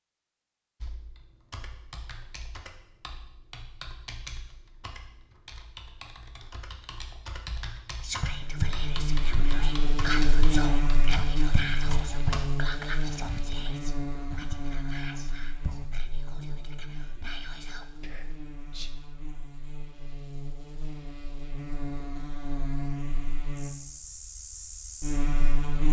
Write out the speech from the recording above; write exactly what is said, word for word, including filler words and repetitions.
(no speech)